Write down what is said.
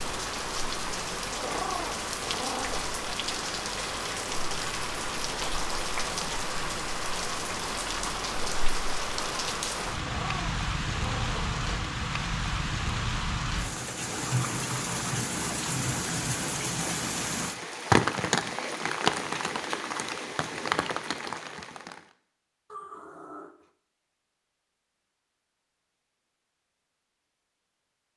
(no speech)